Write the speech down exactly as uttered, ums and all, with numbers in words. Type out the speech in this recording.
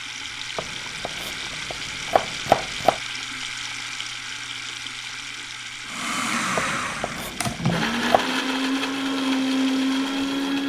(no speech)